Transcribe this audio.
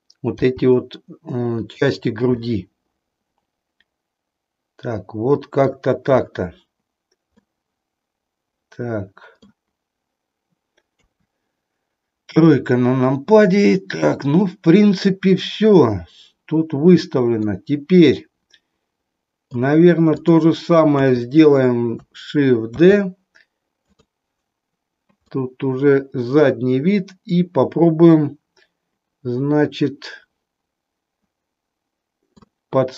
вот эти вот части груди. Так, вот как-то так-то. Так. Тройка на нампаде. Так, ну в принципе все. Тут выставлено. Теперь, наверное, то же самое сделаем Shift-D. Тут уже задний вид. И попробуем, значит,